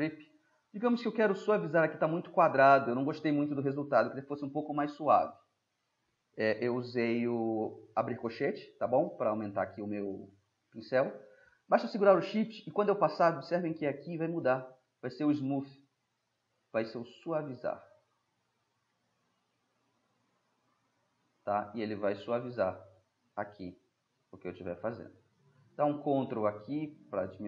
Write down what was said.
crepe. Digamos que eu quero suavizar aqui, está muito quadrado, eu não gostei muito do resultado, eu queria que fosse um pouco mais suave. Eu usei o abrir colchete, tá bom? Para aumentar aqui o meu pincel. Basta segurar o Shift e quando eu passar, observem que aqui vai mudar. Vai ser o Smooth, vai ser o suavizar. Tá? E ele vai suavizar aqui o que eu estiver fazendo. Dá um Ctrl aqui para diminuir.